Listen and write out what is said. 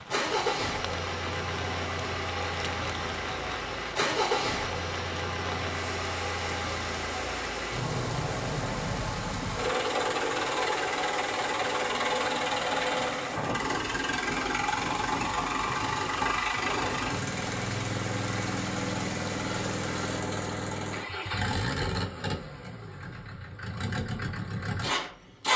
(no speech)